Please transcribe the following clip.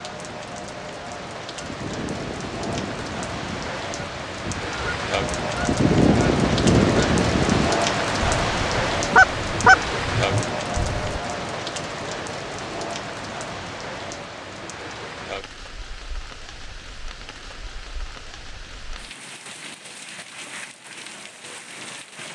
(no speech)